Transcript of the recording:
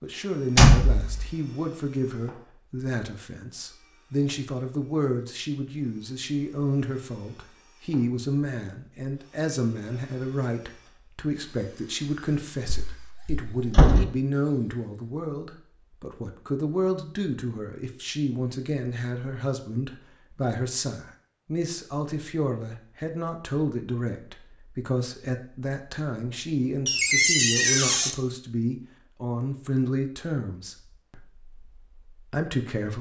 But surely now at last he would forgive her that offence. Then she thought of the words she would use as she owned her fault. He was a man, and as a man had a right to expect that she would confess it. It would indeed be known to all the world. But what could the world do to her if she once again had her husband by her side? Miss Altifiorla had not told it direct, because at that time she and Cecilia were not supposed to be on friendly terms. "I'm too careful.